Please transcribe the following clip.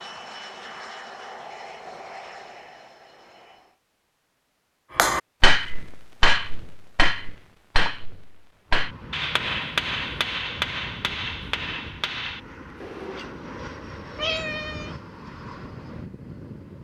(no speech)